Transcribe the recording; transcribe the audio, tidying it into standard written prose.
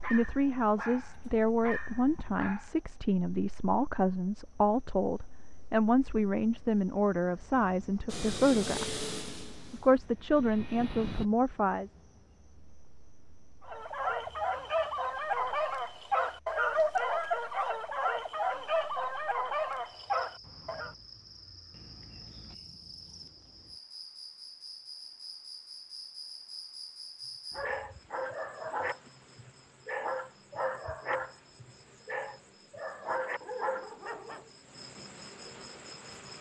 In the 3 houses there were at one time 16 of these small cousins, all told, and once we ranged them in order of size and took their photographs. Of course the children anthropomorphized